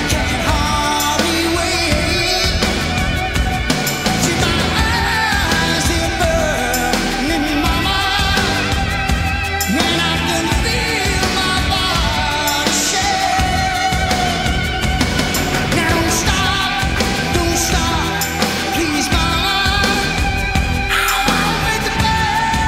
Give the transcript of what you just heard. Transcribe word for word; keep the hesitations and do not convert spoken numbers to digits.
(no speech)